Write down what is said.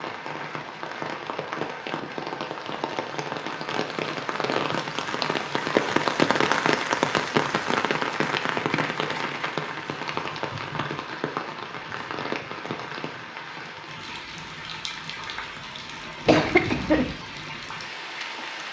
(no speech)